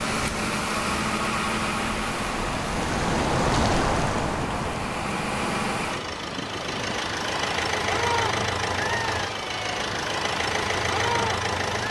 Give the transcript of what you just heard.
(no speech)